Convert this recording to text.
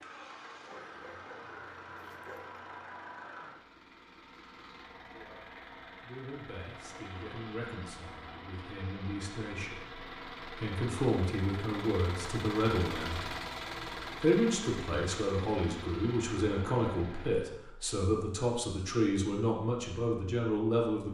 Do your best in getting reconciled with him and Eustacia, in conformity with her words to the rebel men. They reached the place where the hollies grew, which was in a conical pit, so that the tops of the trees were not much above the general level of the